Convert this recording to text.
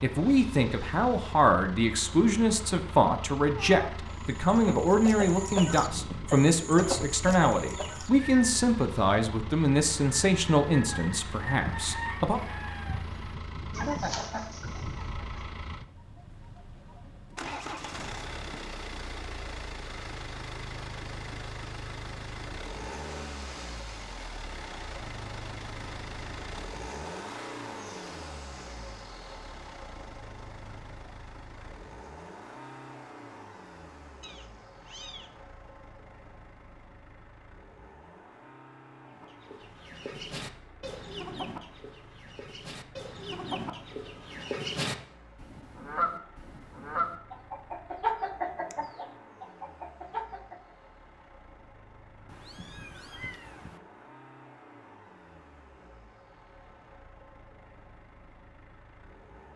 If we think of how hard the exclusionists have fought to reject the coming of ordinary-looking dust from this Earth's externality, we can sympathize with them in this sensational instance, perhaps.